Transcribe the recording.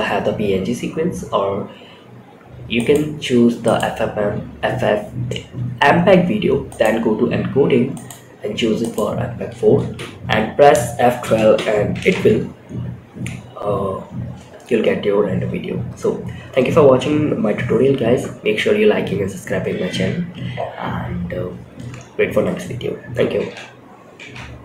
have the PNG sequence, or you can choose the MPEG video, then go to encoding and choose it for MPEG-4 and press F12, and it will you'll get your random video. So thank you for watching my tutorial, guys. Make sure you liking and subscribing my channel, and wait for next video. Thank you.